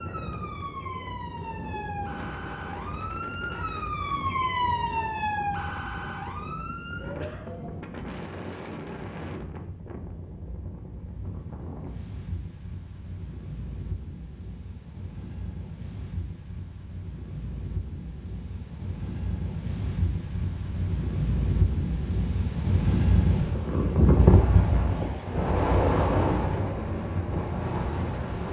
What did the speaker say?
(no speech)